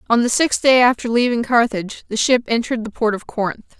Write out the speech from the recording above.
On the 6th day after leaving Carthage, the ship entered the port of Corinth.